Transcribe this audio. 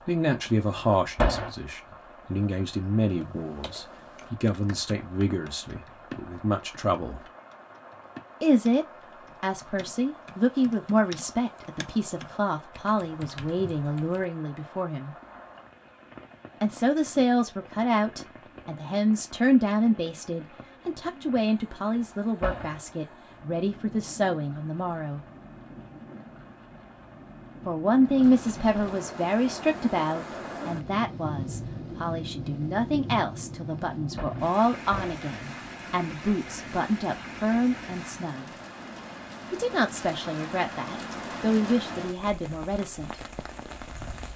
Being naturally of a harsh disposition and engaged in many wars, he governed the state rigorously, but with much trouble. "Is it?" asked Percy, looking with more respect at the piece of cloth Polly was waving alluringly before him. And so the sails were cut out, and the hens turned down and basted, and tucked away into Polly's little work basket, ready for the sewing on the morrow. For one thing Mrs. Pepper was very strict about, and that was Polly should do nothing else till the buttons were all on again, and the boots buttoned up firm and snug. He did not specially regret that, though he wished that he had been more reticent.